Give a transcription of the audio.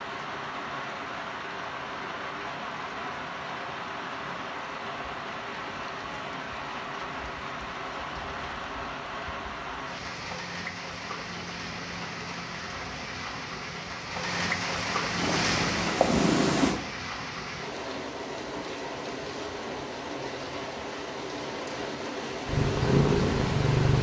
(no speech)